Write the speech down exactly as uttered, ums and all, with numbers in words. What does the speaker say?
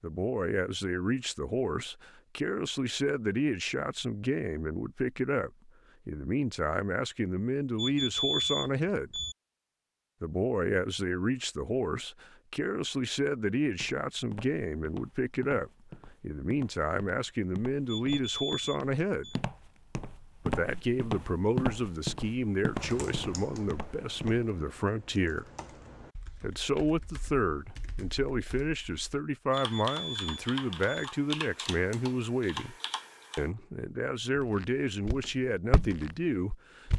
The boy, as they reached the horse, carelessly said that he had shot some game and would pick it up, in the meantime asking the men to lead his horse on ahead. The boy, as they reached the horse, carelessly said that he had shot some game and would pick it up, in the meantime asking the men to lead his horse on ahead. But that gave the promoters of the scheme their choice among the best men of the frontier. And so with the third, until he finished his thirty-five miles and threw the bag to the next man who was waiting. And, and as there were days in which he had nothing to do,